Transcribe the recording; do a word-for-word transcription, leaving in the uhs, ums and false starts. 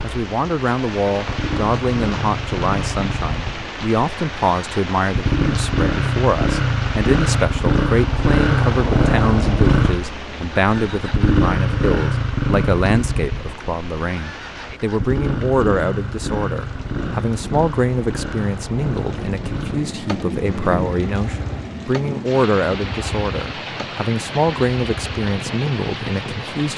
As we wandered round the wall, dawdling in the hot July sunshine, we often paused to admire the views spread before us, and in especial the great plain covered with towns and villages, and bounded with a blue line of hills, like a landscape of Claude Lorraine. They were bringing order out of disorder, having a small grain of experience mingled in a confused heap of a priori notion. Bringing order out of disorder, having a small grain of experience mingled in a confused